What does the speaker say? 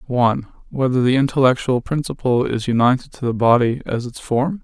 1. Whether the intellectual principle is united to the body as its form.